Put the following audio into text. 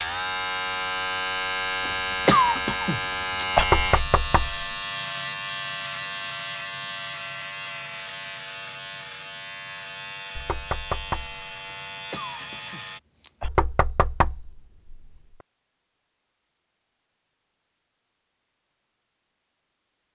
(no speech)